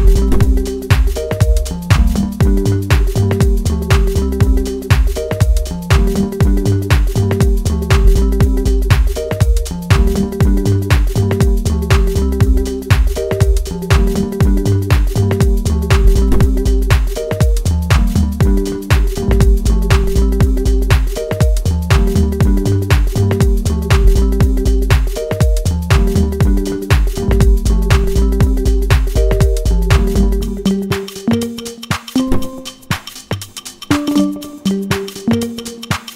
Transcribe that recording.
(no speech)